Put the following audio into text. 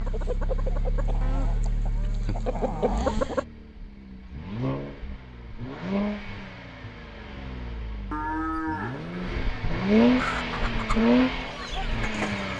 (no speech)